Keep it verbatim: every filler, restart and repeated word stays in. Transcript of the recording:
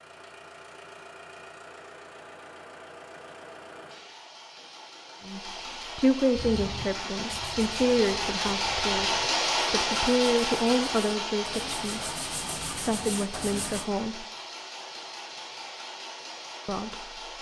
Two grazing descriptions, inferior to the House of Lords, but superior to all other jurisdictions, sat in Westminster Hall. Rob.